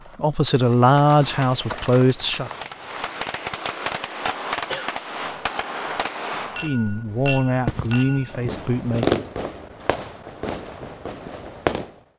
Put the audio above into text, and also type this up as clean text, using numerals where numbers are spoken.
opposite a large house with closed shutters. Worn out, gloomy-faced bootmakers.